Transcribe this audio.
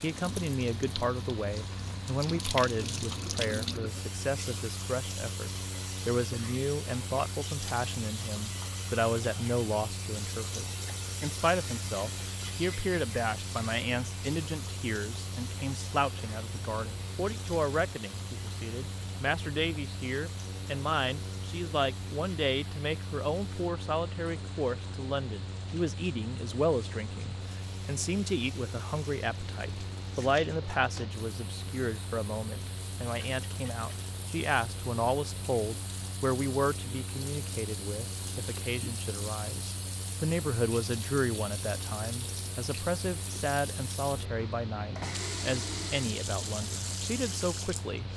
He accompanied me a good part of the way, and when we parted with prayer for the success of this fresh effort, there was a new and thoughtful compassion in him that I was at no loss to interpret. In spite of himself, he appeared abashed by my aunt's indigent tears and came slouching out of the garden. "According to our reckoning," he proceeded, "Master Davy's here, and mine, she's like one day to make her own poor solitary course to London." He was eating as well as drinking, and seemed to eat with a hungry appetite. The light in the passage was obscured for a moment, and my aunt came out. She asked, when all was told, where we were to be communicated with, if occasion should arise. The neighborhood was a dreary one at that time, as oppressive, sad, and solitary by night as any about London. She did so quickly